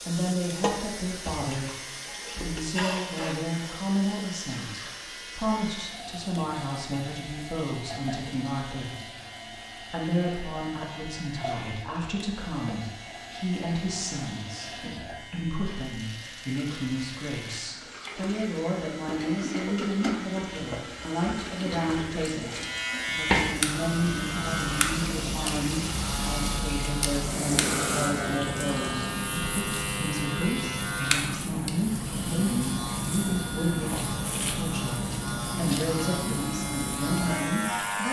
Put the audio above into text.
and then they helped up their father to Brazil, where their commonality sent, promised to Sir Marhaus never to be foes unto King Arthur. And thereupon at Whitsuntide, after to come, he and his sons, and put them in a king's grace. Tell your lord that my name is Sylvan Porter, a knight of the Round Table, but in the moment of having into the time, as fate of their friends was their foes. His grace and his son, he was worthy of torture, and rose up to his son, young man,